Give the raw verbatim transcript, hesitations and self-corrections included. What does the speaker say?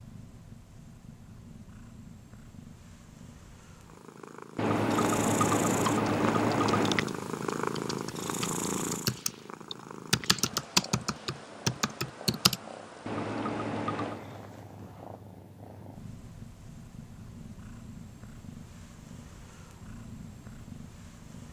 (no speech)